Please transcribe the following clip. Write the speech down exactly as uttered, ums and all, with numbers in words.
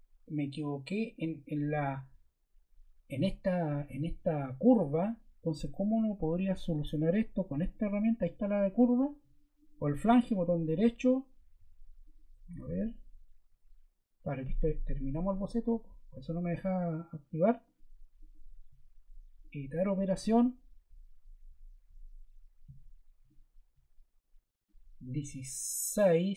me equivoqué en, en la en esta en esta curva. Entonces, ¿cómo uno podría solucionar esto con esta herramienta? Ahí está la de curva, o el flange, botón derecho. A ver, para que terminamos el boceto, por eso no me deja activar. Editar operación, dieciséis,